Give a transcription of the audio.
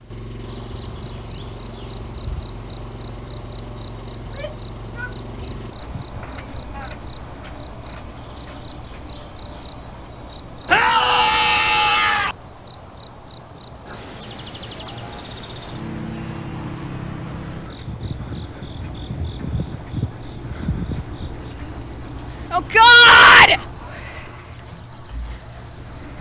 Oh God!